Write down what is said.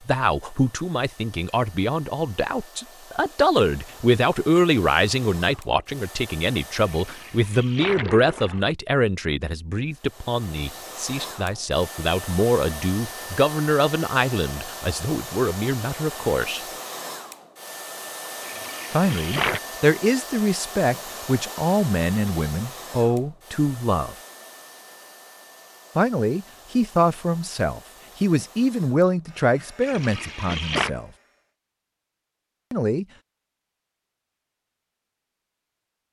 thou, who to my thinking art beyond all doubt a dullard, without early rising or night watching or taking any trouble, with the mere breath of knight-errantry that has breathed upon thee, seest thyself without more ado governor of an island, as though it were a mere matter of course. Finally, there is the respect which all men and women owe to love. Finally, he thought for himself. He was even willing to try experiments upon himself. Finally,